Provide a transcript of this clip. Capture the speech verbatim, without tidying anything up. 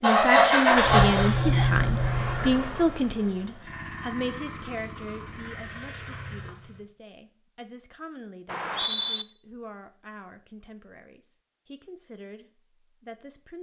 and the factions which began in his time, being still continued, have made his character be as much disputed to this day, as is commonly that of princes who are our contemporaries. He considered that this prince